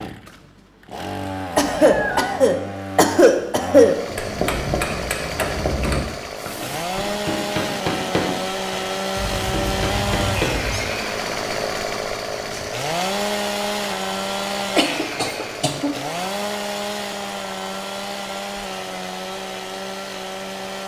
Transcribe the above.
(no speech)